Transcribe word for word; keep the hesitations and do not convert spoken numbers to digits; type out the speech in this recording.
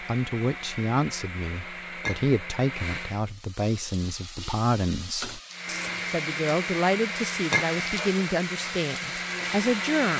Unto which he answered me that he had taken it out of the basins of the pardons. Said the girl, delighted to see that I was beginning to understand. As a germ